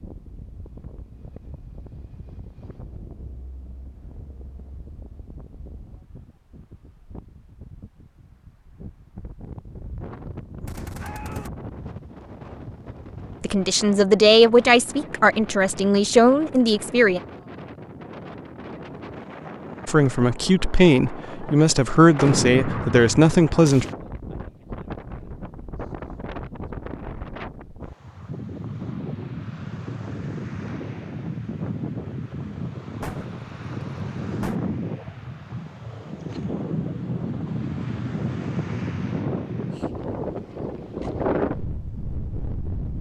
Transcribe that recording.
The conditions of the day of which I speak are interestingly shown in the experience. Suffering from acute pain, you must have heard them say that there is nothing pleasant.